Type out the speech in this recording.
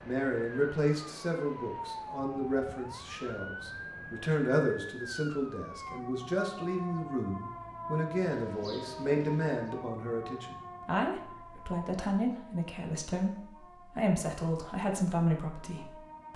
Marion replaced several books on the reference shelves, returned others to the central desk, and was just leaving the room when again a voice made demand upon her attention. "Aye," replied D'Artagnan in a careless tone. "I am settled. I had some family property."